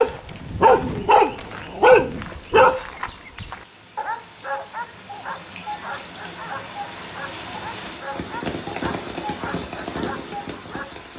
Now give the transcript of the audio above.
(no speech)